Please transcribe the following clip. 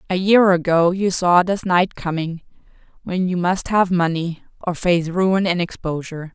A year ago you saw this night coming, when you must have money or face ruin and exposure.